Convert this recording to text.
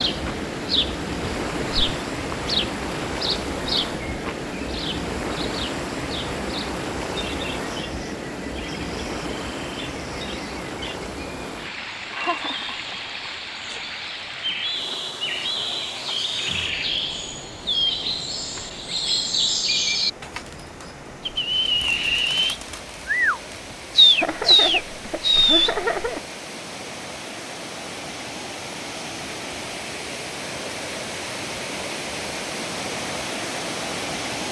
(no speech)